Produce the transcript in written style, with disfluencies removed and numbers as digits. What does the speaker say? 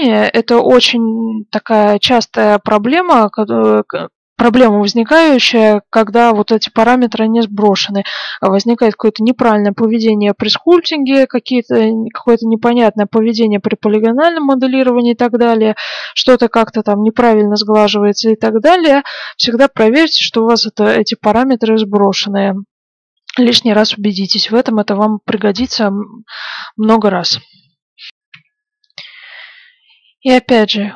это очень такая частая проблема, возникающая, когда вот эти параметры не сброшены. Возникает какое-то неправильное поведение при скульптинге, какое-то непонятное поведение при полигональном моделировании и так далее, что-то как-то там неправильно сглаживается и так далее. Всегда проверьте, что у вас эти параметры сброшены. Лишний раз убедитесь в этом, это вам пригодится много раз. И опять же,